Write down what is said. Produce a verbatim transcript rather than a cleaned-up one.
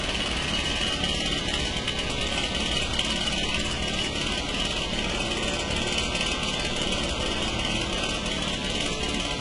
(no speech)